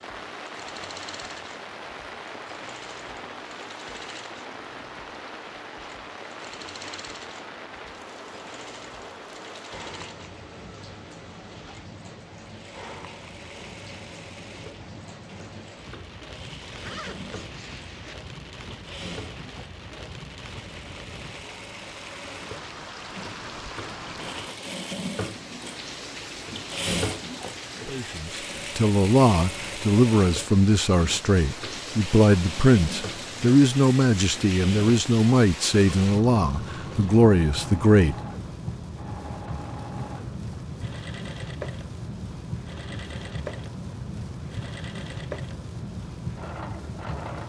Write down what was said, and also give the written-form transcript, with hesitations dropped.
Till Allah deliver us from this our strait. Replied the Prince, there is no majesty and there is no might save in Allah, the glorious, the great.